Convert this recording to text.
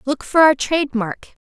Look for our trademark.